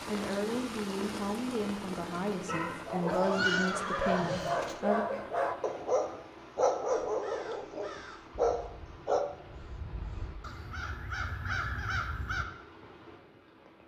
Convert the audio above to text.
An early bee homed in from the hyacinth and buzzed against the pin.